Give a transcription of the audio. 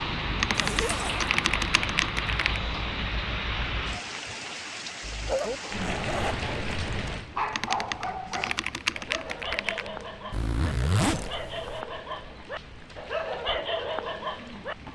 (no speech)